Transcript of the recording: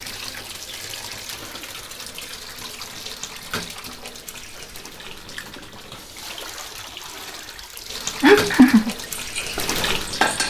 (no speech)